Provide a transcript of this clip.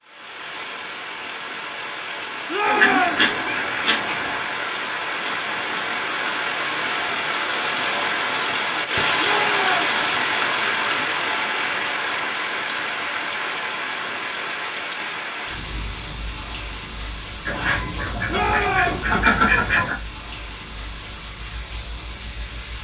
(no speech)